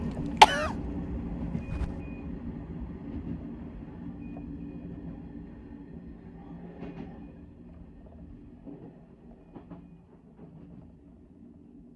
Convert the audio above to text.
(no speech)